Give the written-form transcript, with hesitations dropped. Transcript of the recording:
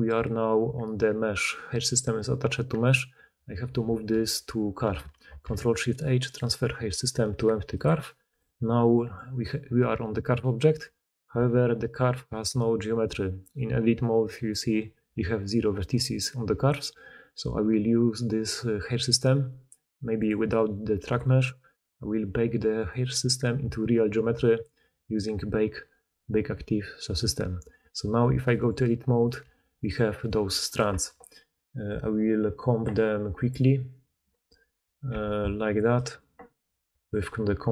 We are now on the mesh. H system is attached to mesh. I have to move this to curve. Ctrl-Shift-H, transfer H system to empty curve. Now we are on the curve object. However, the curve has no geometry. In edit mode, you see you have 0 vertices on the curves. So I will use this H system, maybe without the track mesh. I will bake the H system into real geometry using bake active subsystem. So now if I go to edit mode, we have those strands. I will comb them quickly, like that, with the comb